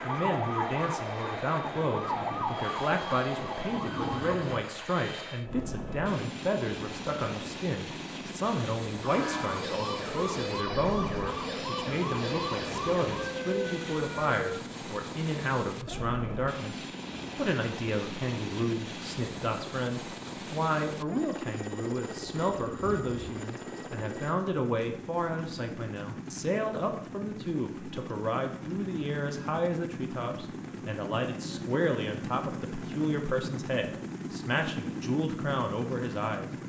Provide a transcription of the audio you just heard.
and men who were dancing were without clothes, but their black bodies were painted with red and white stripes, and bits of down and feathers were stuck on their skin. Some had only white stripes all over the places where their bones were, which made them look like skeletons flitting before the fires, or in and out of the surrounding darkness. "What an idea of a kangaroo!" sniffed Dot's friend. "Why, a real kangaroo would have smelt or heard those humans, and have bounded away far out of sight by now. It sailed up from the tube, took a ride through the air as high as the treetops, and alighted squarely on top of the peculiar person's head, smashing the jeweled crown over his eyes.